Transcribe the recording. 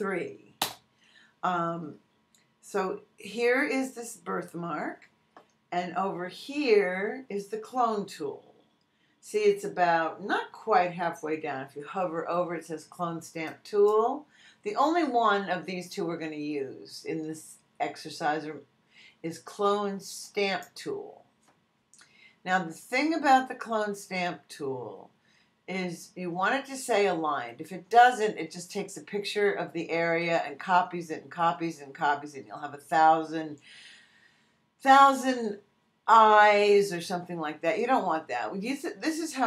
3. So here is this birthmark, and over here is the clone tool. See, it's about not quite halfway down. If you hover over, it says Clone Stamp Tool. The only one of these two we're going to use in this exercise is Clone Stamp Tool. Now, the thing about the Clone Stamp Tool is you want it to say aligned. If it doesn't, it just takes a picture of the area and copies it and copies it and copies it, and you'll have 1,000 eyes or something like that. You don't want that. This is how